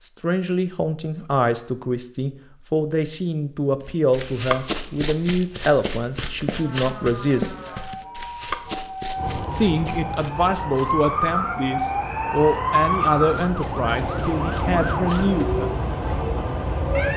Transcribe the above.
strangely haunting eyes to Christie, for they seemed to appeal to her with a mute eloquence she could not resist. Think it advisable to attempt this or any other enterprise till he had renewed